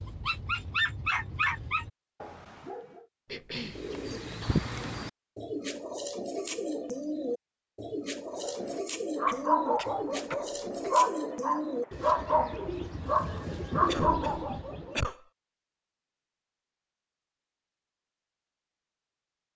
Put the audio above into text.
(no speech)